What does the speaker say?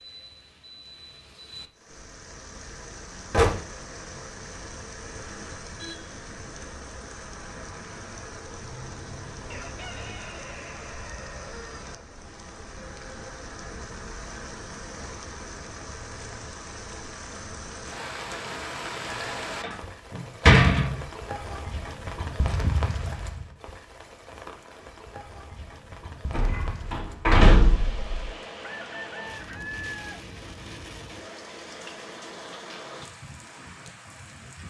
(no speech)